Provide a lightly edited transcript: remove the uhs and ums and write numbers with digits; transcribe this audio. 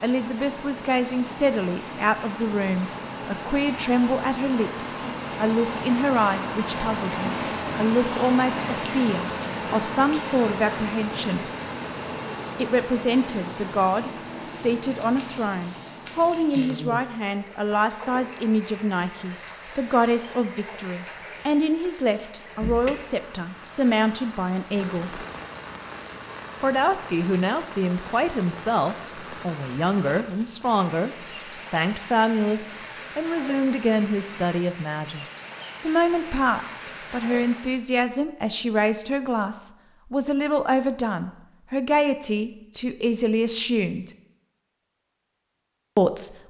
Elizabeth was gazing steadily out of the room, a queer tremble at her lips, a look in her eyes which puzzled her, a look almost of fear, of some sort of apprehension. It represented the god seated on a throne, holding in his right hand a life-size image of Nike, the goddess of victory, and in his left a royal sceptre surmounted by an eagle. Twardowski, who now seemed quite himself, only younger and stronger, thanked Famulus and resumed again his study of magic. The moment passed, but her enthusiasm as she raised her glass was a little overdone, her gaiety too easily assumed. Thoughts